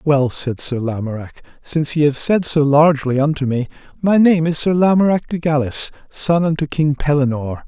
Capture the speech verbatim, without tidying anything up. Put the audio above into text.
Well, said Sir Lamorak, since ye have said so largely unto me, my name is Sir Lamorak de Galis, son unto King Pellinore.